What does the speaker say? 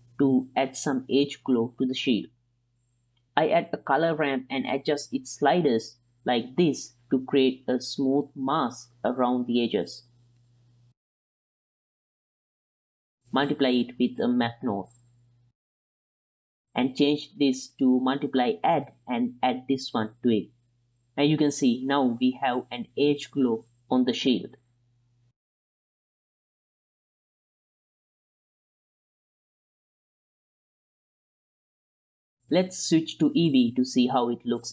to add some edge glow to the shade. I add a color ramp and adjust its sliders like this to create a smooth mask around the edges. Multiply it with a matte node. And change this to multiply add and add this one to it. And you can see now we have an edge glow on the shield. Let's switch to Eevee to see how it looks